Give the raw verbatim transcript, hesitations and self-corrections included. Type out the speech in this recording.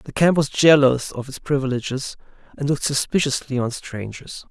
The camp was jealous of its privileges and looked suspiciously on strangers.